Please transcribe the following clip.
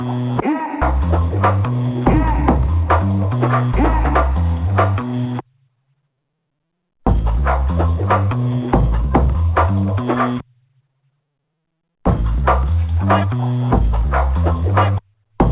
(no speech)